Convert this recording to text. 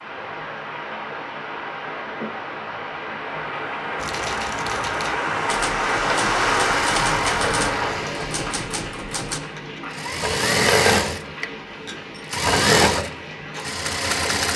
(no speech)